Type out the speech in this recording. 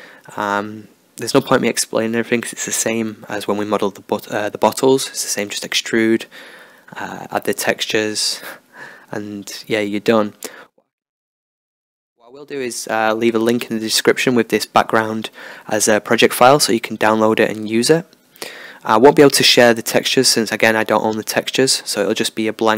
There's no point me explaining everything because it's the same as when we modelled the bottles. It's the same, just extrude, add the textures, and yeah, you're done. What I will do is leave a link in the description with this background as a project file so you can download it and use it. I won't be able to share the textures since, again, I don't own the textures, so it'll just be a blank